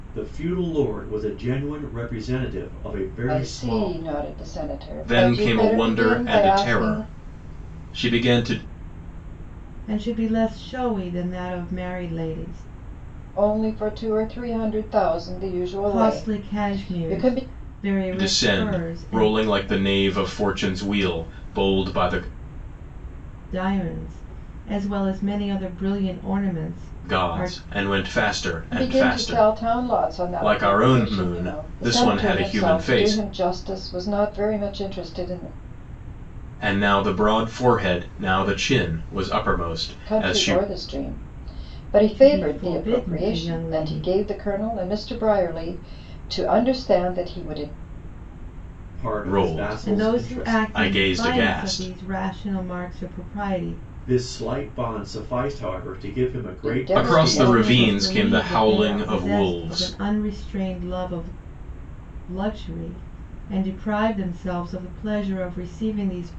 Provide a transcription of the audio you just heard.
The feudal lord was a genuine representative of a very small... I see, nodded the senator. Then came a wonder and a terror. She began to... And should be less showy than that of married ladies. Only for 200,000 or 300,000, the usual costly cashmere. It could be very rich descend, rolling like the nave of fortune's wheel, bowled by the diamonds, as well as many other brilliant ornaments. Gods, and went faster and faster. To sell town lots on that like our own moon, you know. This one had a human face. Justice was not very much interested in it. And now the broad forehead, now the chin, was uppermost. As she bore this dream. But he favored the appropriation, and he gave the Colonel and Mr. Brierly to understand that he would rolled. And those who acted I gazed aghast. Of these rational marks of propriety. This slight bond sufficed, however, to give him a great... Across the ravines came the howling of wolves. Of an unrestrained love of luxury, and deprived themselves of the pleasure of receiving these